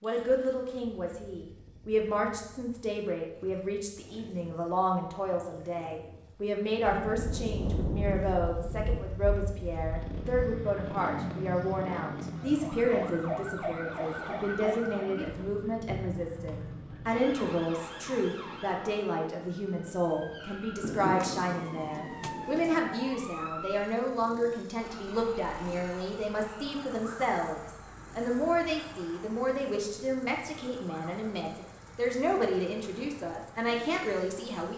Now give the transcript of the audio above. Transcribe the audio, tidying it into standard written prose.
What a good little king was he! We have marched since daybreak, we have reached the evening of a long and toilsome day. We have made our first change with Mirabeau, the second with Robespierre, the third with Bonaparte. We are worn out. These appearances and disappearances have been designated with movement and resistance. At intervals, truth, that daylight of the human soul, can be descried shining there. Women have views now. They are no longer content to be looked at merely. They must see for themselves. And the more they see, the more they wish to domesticate men and admit, there's nobody to introduce us, and I can't really see how we